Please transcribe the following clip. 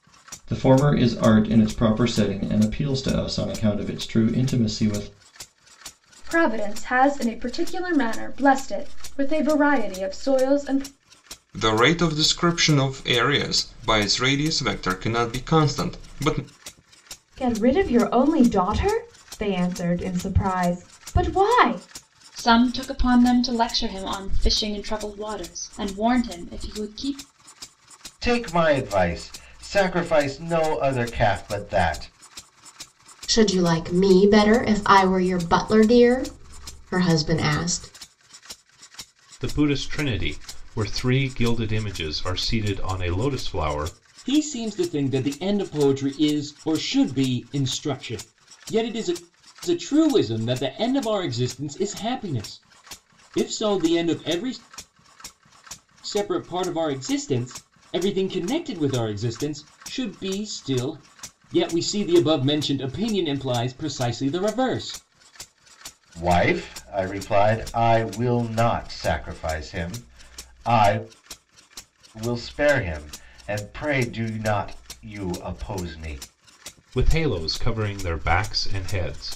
The former is art in its proper setting and appeals to us on account of its true intimacy with Providence has in a particular manner blessed it with a variety of soils and the rate of description of areas by its radius vector cannot be constant, but Get rid of your only daughter? They answered in surprise. But why? Some took upon them to lecture him on fishing in troubled waters, and warned him if he would keep Take my advice. Sacrifice no other calf but that. Should you like me better if I were your butler, dear? Her husband asked. The Buddhist Trinity, where 3 gilded images are seated on a lotus flower. He seems to think that the end of poetry is, or should be, instruction. Yet it is a truism that the end of our existence is happiness. If so, the end of every separate part of our existence, everything connected with our existence, should be still. Yet we see the above-mentioned opinion implies precisely the reverse. Wife, I replied, I will not sacrifice him. I will spare him, and pray do not you oppose me. With halos covering their backs and heads.